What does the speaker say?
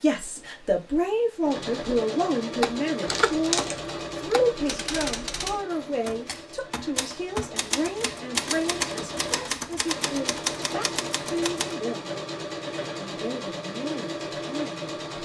Yes, the brave Walter, who alone could manage all, threw his drum far away, took to his heels and ran as fast as he could back to the river.